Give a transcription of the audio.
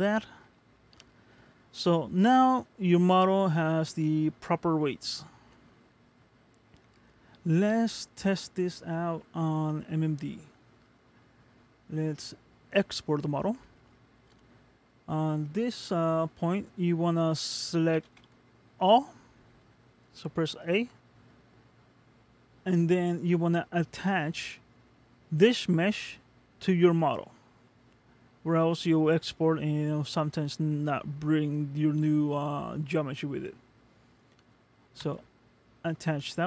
that. So now your model has the proper weights. Let's test this out on MMD. Let's export the model. On this point, you want to select all. So press A. And then you want to attach this mesh to your model, or else you'll export and sometimes not bring your new geometry with it. So attach that.